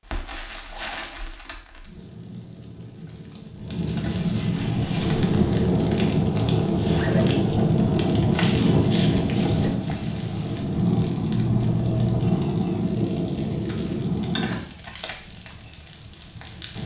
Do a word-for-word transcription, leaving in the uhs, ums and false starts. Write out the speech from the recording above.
(no speech)